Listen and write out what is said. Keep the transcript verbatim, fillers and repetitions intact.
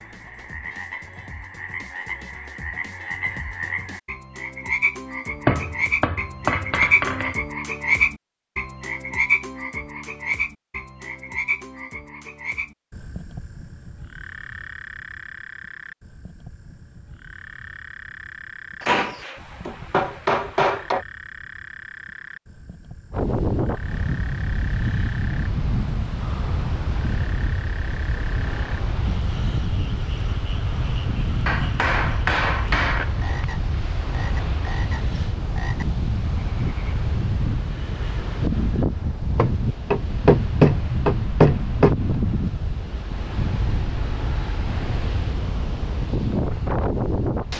(no speech)